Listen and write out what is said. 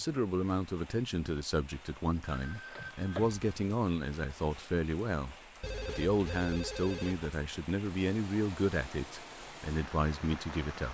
considerable amount of attention to the subject at one time, and was getting on, as I thought, fairly well. But the old hands told me that I should never be any real good at it, and advised me to give it up.